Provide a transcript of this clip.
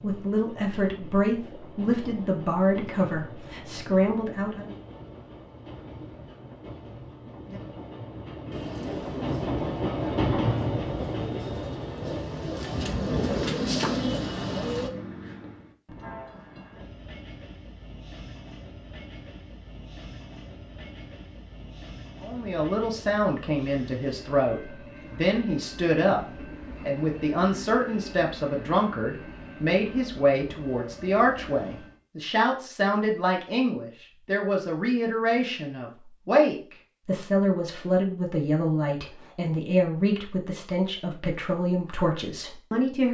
With little effort, Braith lifted the barred cover, scrambled out on Only a little sound came into his throat. Then he stood up, and with the uncertain steps of a drunkard, made his way towards the archway. The shouts sounded like English. There was a reiteration of "Wake!" The cellar was flooded with a yellow light, and the air reeked with the stench of petroleum torches. "Money to